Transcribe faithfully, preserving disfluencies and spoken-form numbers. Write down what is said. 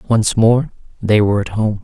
Once more, they were at home.